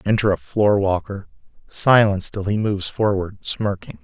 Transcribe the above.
Enter a floor walker. Silence till he moves forward, smirking.